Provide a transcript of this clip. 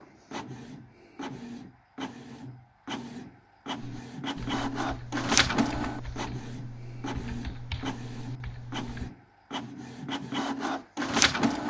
(no speech)